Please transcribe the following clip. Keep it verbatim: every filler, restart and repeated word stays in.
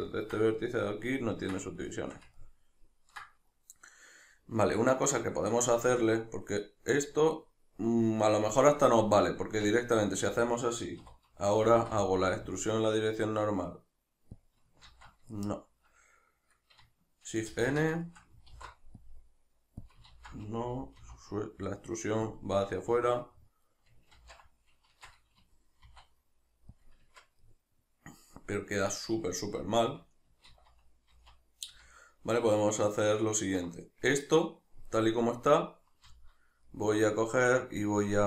Debe haber utilizado aquí, no tiene subdivisiones. Vale, una cosa que podemos hacerle, porque esto mmm, a lo mejor hasta nos vale, porque directamente si hacemos así, ahora hago la extrusión en la dirección normal. No. Shift N. No. La extrusión va hacia afuera. Pero queda súper, súper mal. Vale, podemos hacer lo siguiente. Esto, tal y como está, voy a coger y voy a